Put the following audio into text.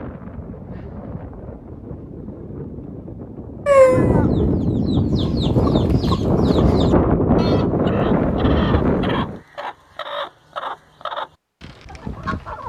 (no speech)